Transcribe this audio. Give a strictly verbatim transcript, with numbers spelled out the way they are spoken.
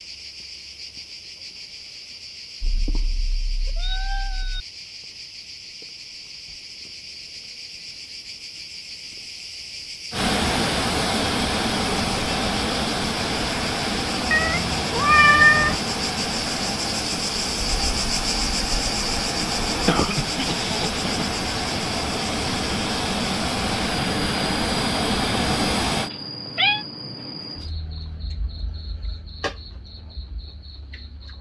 (no speech)